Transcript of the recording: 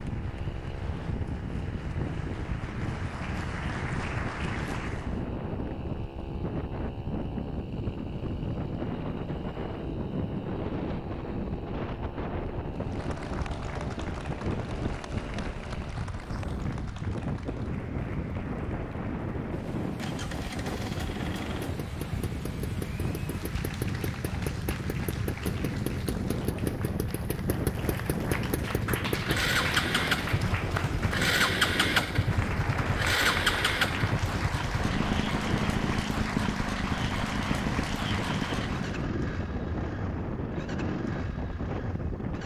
(no speech)